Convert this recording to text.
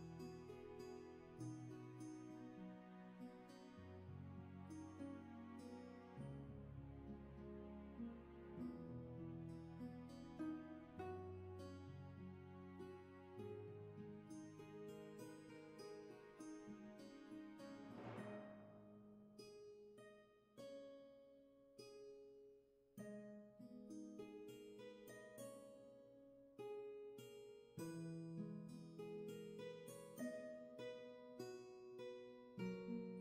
(no speech)